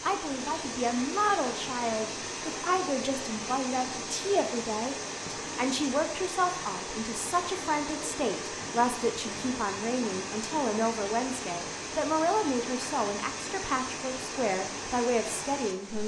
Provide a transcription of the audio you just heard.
I believe I could be a model child if I were just invited out to tea every day. And she worked herself up into such a frantic state, lest it should keep on raining until and over Wednesday, that Marilla made her sew an extra patchwork square by way of steadying her